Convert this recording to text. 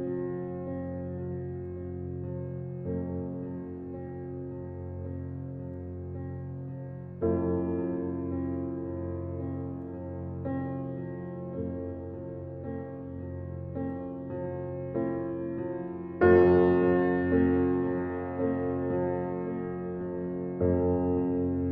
(no speech)